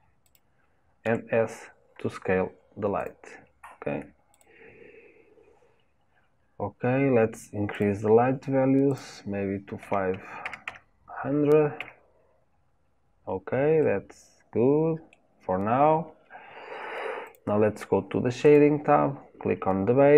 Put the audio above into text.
and S to scale the light. Okay, let's increase the light values, maybe to 500. Okay, that's good for now. Now let's go to the shading tab, click on the base.